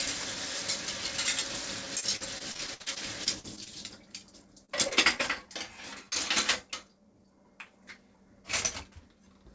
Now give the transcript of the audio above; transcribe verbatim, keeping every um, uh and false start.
(no speech)